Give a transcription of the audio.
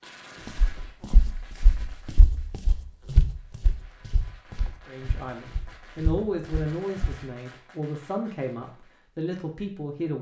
Strange Island. And always when a noise was made, or the sun came up, the little people hid away.